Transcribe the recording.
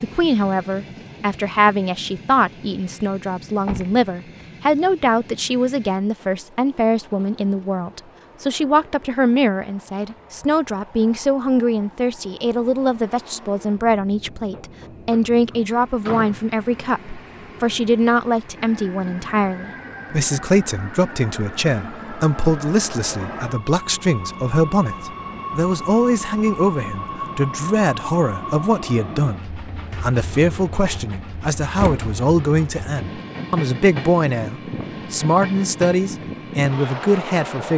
The Queen, however, after having, as she thought, eaten Snowdrop's lungs and liver, had no doubt that she was again the first and fairest woman in the world. So she walked up to her mirror and said, "Snowdrop, being so hungry and thirsty, ate a little of the vegetables and bread on each plate, and drank a drop of wine from every cup, for she did not like to empty one entirely." Mrs. Clayton dropped into a chair and pulled listlessly at the black strings of her bonnet. There was always hanging over him the dread horror of what he had done, and a fearful questioning as to how it was all going to end. Tom is a big boy now, smart in his studies, and with a good head for figures.